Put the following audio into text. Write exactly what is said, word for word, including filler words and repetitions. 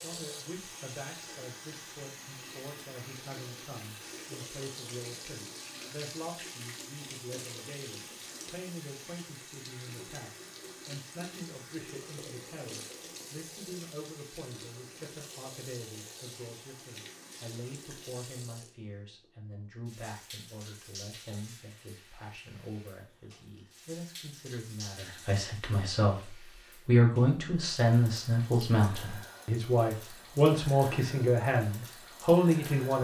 From the which the backs of which port forts are his having come in place of the old city. There's lofty, beautiful level daily, claiming the twentieth city in the past, and snatching of Bishop into the carriage, lifted him over the point on which Shepherd Arcadeli had brought with him. I laid before him my fears, and then drew back in order to let him get his passion over at his ease. Let us consider the matter, I said to myself. We are going to ascend the Sneffels mountain. His wife, once more kissing her hand, holding it in one